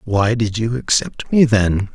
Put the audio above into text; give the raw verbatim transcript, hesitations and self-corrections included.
Why did you accept me then?